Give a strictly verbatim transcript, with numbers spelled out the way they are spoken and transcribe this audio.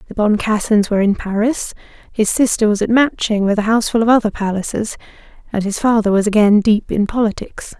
The Boncassins were in Paris, his sister was at Matching with a house full of other Pallisers, and his father was again deep in politics.